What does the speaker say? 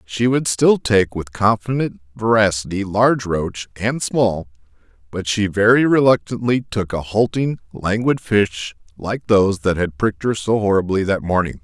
she would still take with confident veracity large roach and small, but she very reluctantly took a halting, languid fish like those that had pricked her so horribly that morning.